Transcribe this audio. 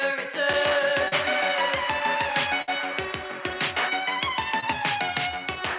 (no speech)